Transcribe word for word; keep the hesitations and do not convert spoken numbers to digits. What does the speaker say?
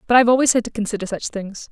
But I've always had to consider such things.